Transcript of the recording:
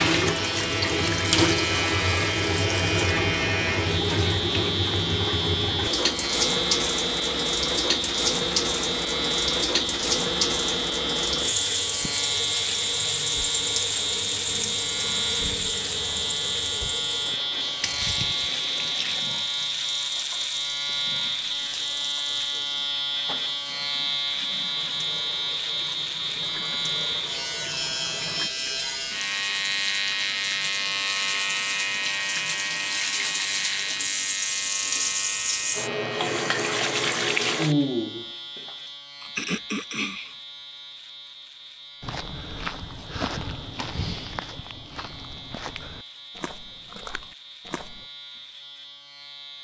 Ooh.